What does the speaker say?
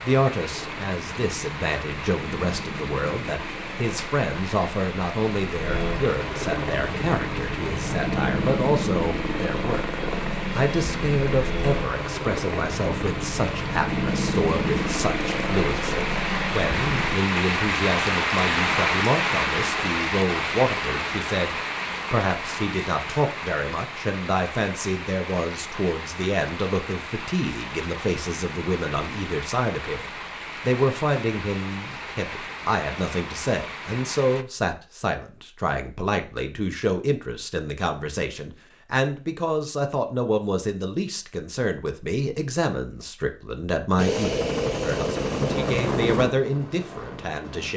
The artist has this advantage over the rest of the world, that his friends offer not only their appearance and their character to his satire, but also their work. I despaired of ever expressing myself with such aptness, or with such fluency. When, in the enthusiasm of my youth, I remarked on this to Rose Waterford, she said, perhaps he did not talk very much, and I fancied there was, towards the end, a look of fatigue in the faces of the women on either side of him. They were finding him heavy. I had nothing to say, and so sat silent, trying politely to show interest in the conversation, and, because I thought no one was in the least concerned with me, examined Strickland at my ease. Her husband, he gave me a rather indifferent hand to shake.